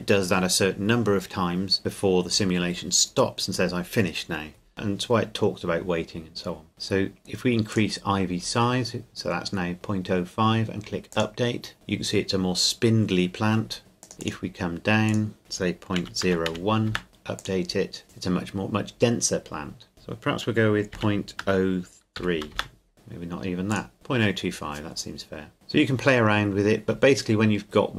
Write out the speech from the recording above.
It does that a certain number of times before the simulation stops and says I've finished now. And that's why it talks about waiting and so on. So if we increase Ivy size, so that's now 0.05, and click update, you can see it's a more spindly plant. If we come down, say 0.01, update it, it's a much denser plant. So perhaps we'll go with 0.03, maybe not even that. 0.025, that seems fair. So you can play around with it, but basically when you've got